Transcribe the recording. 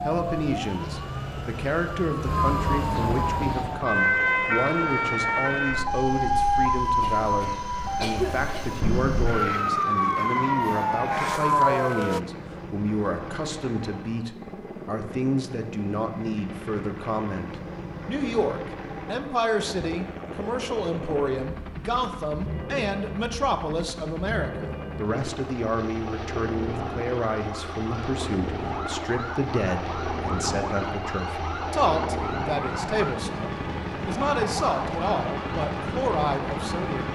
Peloponnesians, the character of the country from which we have come, one which has always owed its freedom to valor, and the fact that you are Dorians and the enemy you are about to fight Ionians, whom you are accustomed to beat, are things that do not need further comment. New York, Empire City, Commercial Emporium, Gotham, and Metropolis of America. The rest of the army, returning with Clearidas from the pursuit, stripped the dead and set out the trophy. Salt, that is table salt, is not a salt at all, but chloride of sodium.